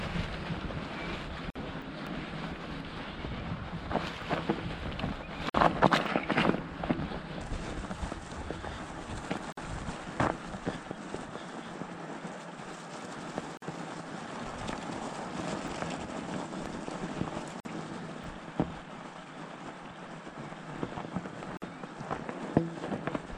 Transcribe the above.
(no speech)